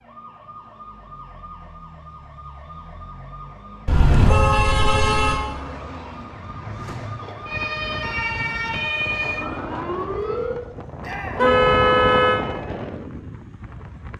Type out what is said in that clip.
(no speech)